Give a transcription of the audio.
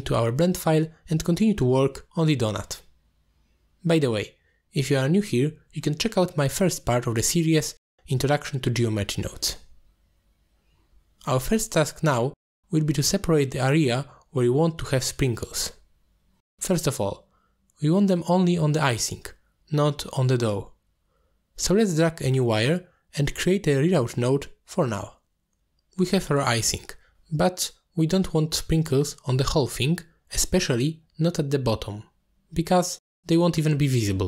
to our blend file and continue to work on the donut. By the way, if you are new here, you can check out my first part of the series, Introduction to Geometry Nodes. Our first task now will be to separate the area where we want to have sprinkles. First of all, we want them only on the icing, not on the dough. So let's drag a new wire and create a reroute node for now. We have our icing, but we don't want sprinkles on the whole thing, especially not at the bottom, because they won't even be visible.